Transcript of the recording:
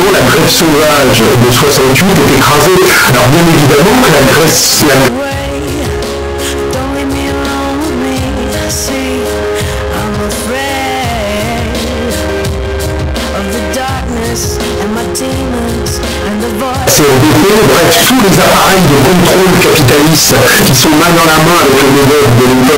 La Grèce sauvage de 68 est écrasée. Alors bien évidemment que la Grèce... CFDT, bref, tous les appareils de contrôle capitalistes qui sont main dans la main avec le modèle de l'époque